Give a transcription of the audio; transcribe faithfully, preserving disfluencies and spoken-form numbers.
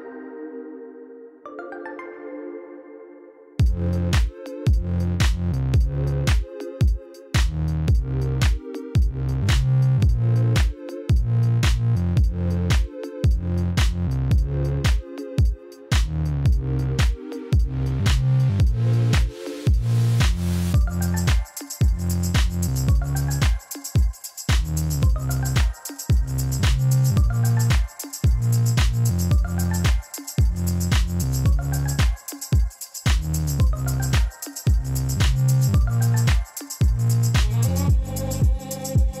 (no speech)